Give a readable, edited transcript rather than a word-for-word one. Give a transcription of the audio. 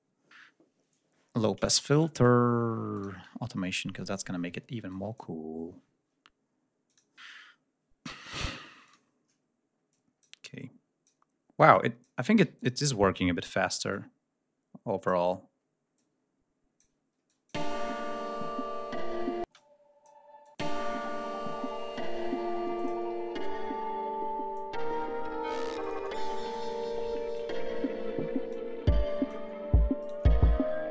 Low pass filter automation, because that's going to make it even more cool. Okay. Wow, I think it is working a bit faster overall.